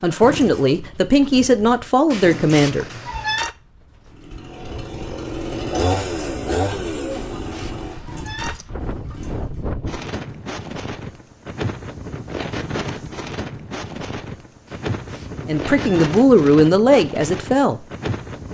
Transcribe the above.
Unfortunately, the Pinkies had not followed their commander. And pricking the Boolaroo in the leg as it fell.